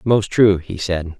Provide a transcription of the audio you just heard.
Most true, he said.